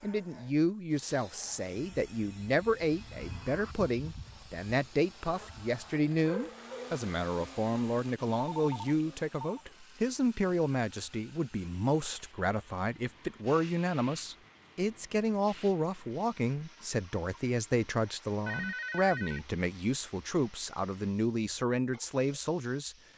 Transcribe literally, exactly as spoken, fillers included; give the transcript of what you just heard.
And didn't you yourself say that you never ate a better pudding than that date puff yesterday noon? As a matter of form, Lord Nicolon, will you take a vote? His Imperial Majesty would be most gratified if it were unanimous. "It's getting awful rough walking," said Dorothy as they trudged along. Ravney to make useful troops out of the newly surrendered slave soldiers.